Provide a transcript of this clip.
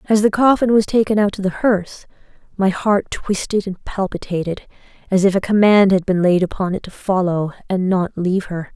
As the coffin was taken out to the hearth, my heart twisted and palpitated, as if a command had been laid upon it to follow and not leave her.